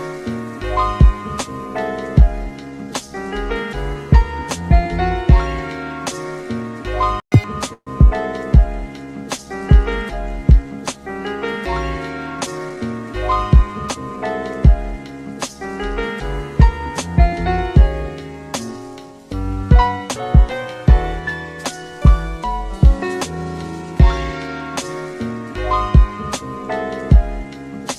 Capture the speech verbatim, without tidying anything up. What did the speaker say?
(no speech)